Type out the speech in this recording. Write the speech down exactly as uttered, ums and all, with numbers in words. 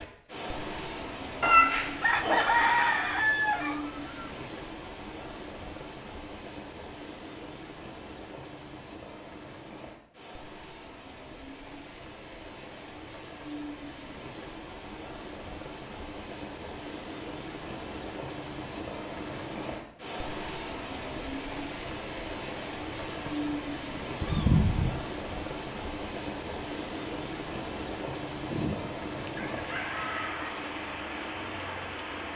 (no speech)